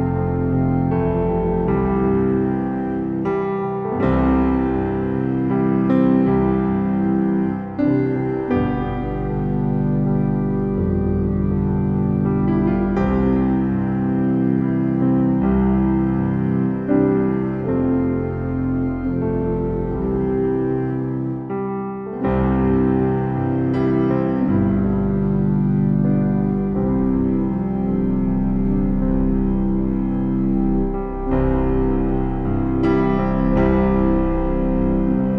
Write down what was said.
(no speech)